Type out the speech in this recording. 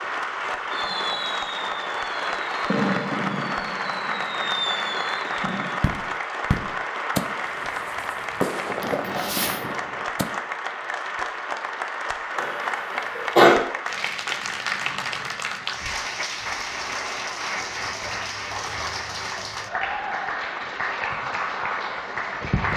(no speech)